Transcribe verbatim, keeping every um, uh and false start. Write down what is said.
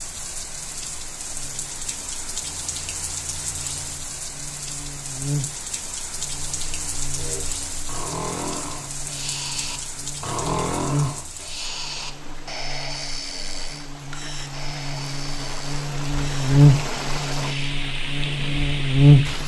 Mm-hmm.